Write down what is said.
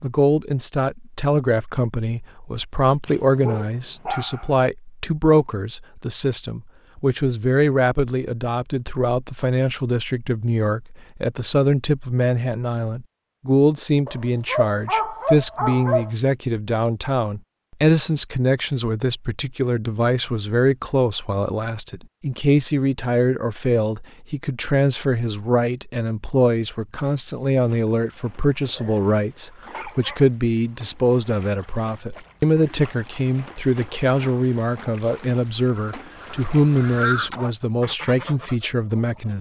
The Gold and Stott Telegraph Company was promptly organized to supply to brokers the system, which was very rapidly adopted throughout the financial district of New York at the southern tip of Manhattan Island. Gould seemed to be in charge, Fisk being the executive downtown. Edison's connections with this particular device was very close while it lasted. In case he retired or failed, he could transfer his right, and employees were constantly on the alert for purchasable rights, which could be disposed of at a profit. The name of the ticker came through the casual remark of an observer to whom the noise was the most striking feature of the mechanism.